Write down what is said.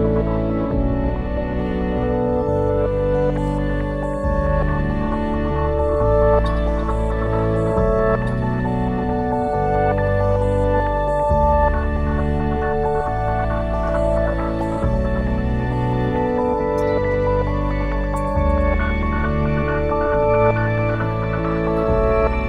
(no speech)